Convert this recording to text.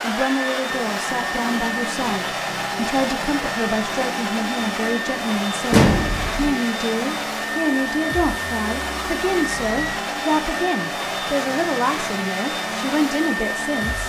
Grandma Little sat down by her side and tried to comfort her by stroking her hand very gently and saying, Nanny dear, don't cry. Begin, sir. Walk again. There's a little lass in here. She went in a bit since.